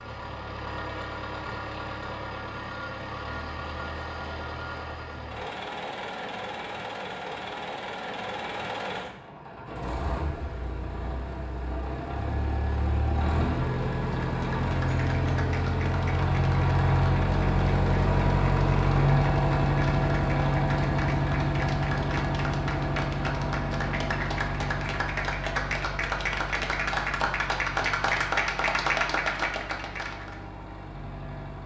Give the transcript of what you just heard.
(no speech)